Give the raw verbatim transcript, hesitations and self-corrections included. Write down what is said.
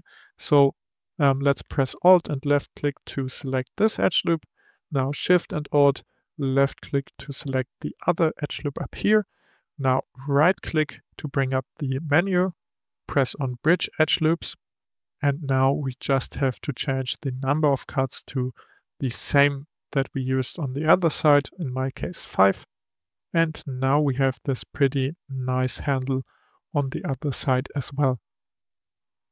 So um, let's press Alt and left click to select this edge loop. Now Shift and Alt, left click to select the other edge loop up here. Now right click to bring up the menu, press on Bridge Edge Loops. And now we just have to change the number of cuts to the same that we used on the other side, in my case five. And now we have this pretty nice handle on the other side as well.